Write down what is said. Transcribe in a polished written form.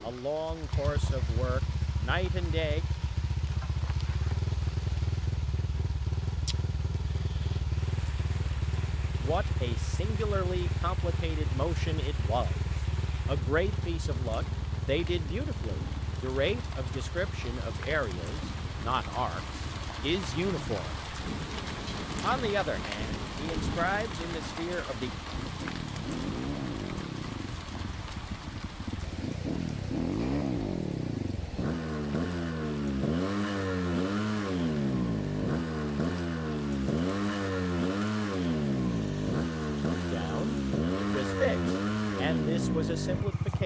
A long course of work, night and day. What a singularly complicated motion it was. A great piece of luck. They did beautifully. The rate of description of areas, not arcs, is uniform. On the other hand, he inscribes in the sphere of the down, was fixed, and this was a simplification.